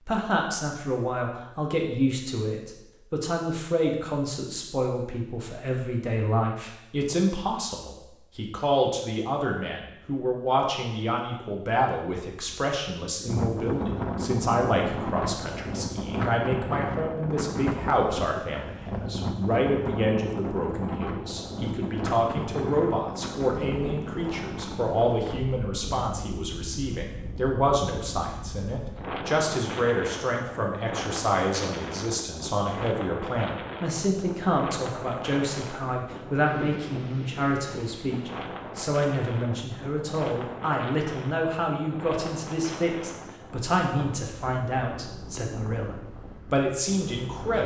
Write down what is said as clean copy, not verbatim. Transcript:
Perhaps after a while I'll get used to it, but I'm afraid concerts spoil people for everyday life." "It's impossible." He called to the other men who were watching the unequal battle with expressionless immobility. "Since I like cross-country skiing, I make my home in this big house our family has, right at the edge of the Broken Hills." He could be talking to robots or alien creatures for all the human response he was receiving. There was no science in it, just his greater strength from exercise and existence on a heavier planet. "I simply can't talk about Josie Pye without making an uncharitable speech, so I never mention her at all. I little know how you got into this fix, but I mean to find out," said Marilla. But it seemed incredible